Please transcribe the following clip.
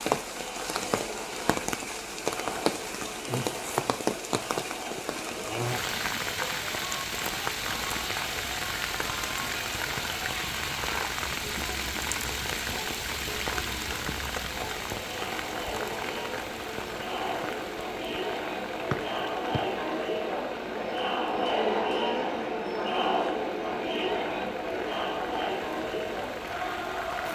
(no speech)